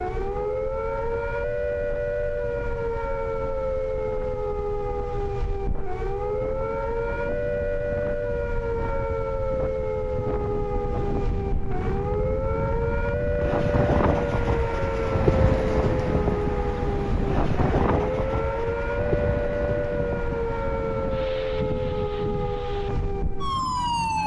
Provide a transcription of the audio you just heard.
(no speech)